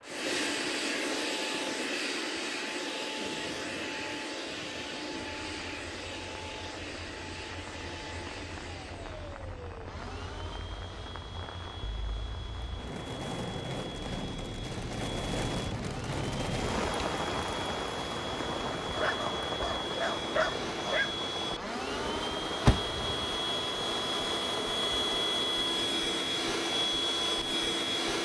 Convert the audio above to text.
(no speech)